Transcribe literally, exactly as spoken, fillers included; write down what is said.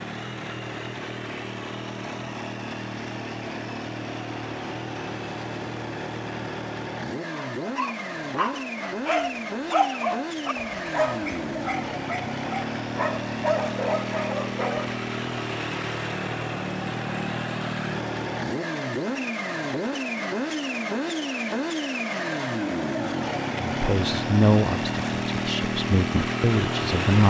Poses no obstacle to the ship's movement through reaches of the